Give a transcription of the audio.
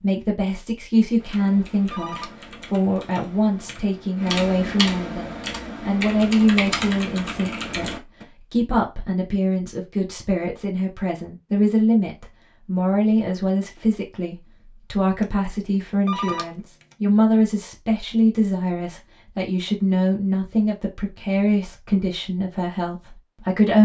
Make the best excuse you can think of for at once taking her away from London, and whatever you may feel in secret, keep up an appearance of good spirits in her presence. There is a limit, morally as well as physically, to our capacity for endurance. Your mother is especially desirous that you should know nothing of the precarious condition of her health. I could